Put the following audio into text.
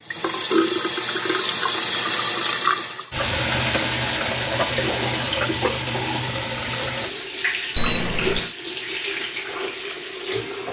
(no speech)